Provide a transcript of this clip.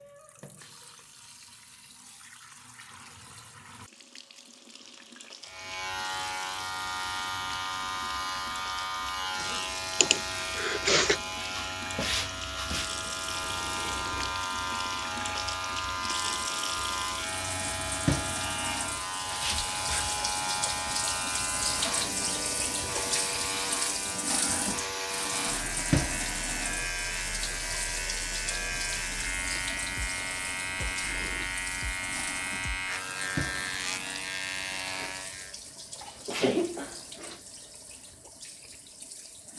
(no speech)